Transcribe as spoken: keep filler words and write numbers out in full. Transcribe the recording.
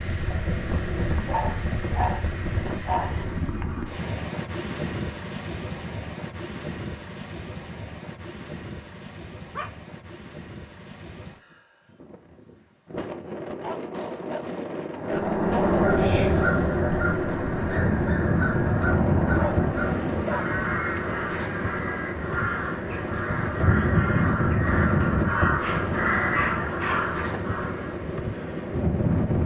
(no speech)